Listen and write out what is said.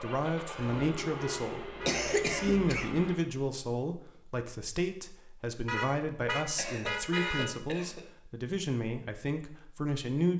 derived from the nature of the soul, seeing that the individual soul, like the state, has been divided by us into 3 principles, the division may, I think, furnish a new